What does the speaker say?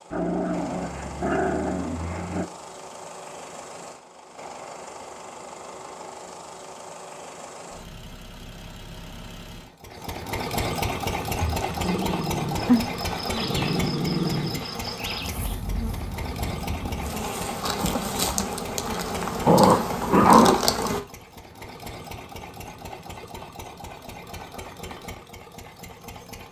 (no speech)